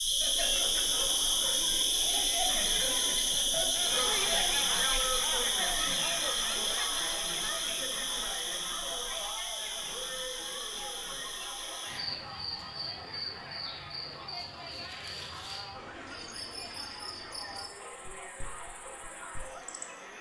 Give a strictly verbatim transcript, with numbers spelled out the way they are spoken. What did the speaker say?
(no speech)